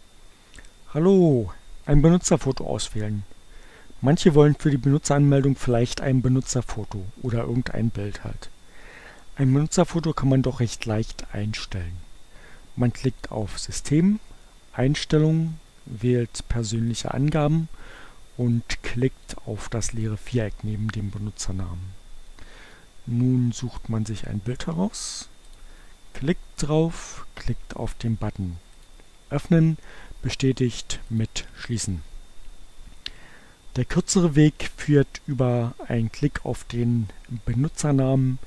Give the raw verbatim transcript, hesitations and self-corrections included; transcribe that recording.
Hallo, ein Benutzerfoto auswählen. Manche wollen für die Benutzeranmeldung vielleicht ein Benutzerfoto oder irgendein Bild halt. Ein Benutzerfoto kann man doch recht leicht einstellen. Man klickt auf System, Einstellungen, wählt persönliche Angaben und klickt auf das leere Viereck neben dem Benutzernamen. Nun sucht man sich ein Bild heraus, klickt drauf, klickt auf den Button Öffnen, bestätigt mit Schließen. Der kürzere Weg führt über einen Klick auf den Benutzernamen